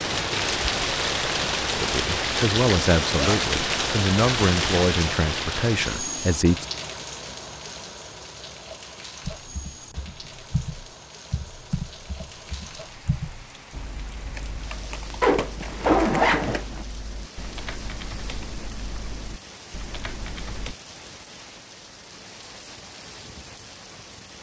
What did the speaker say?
as well as absolutely, from the number employed in transportation, as each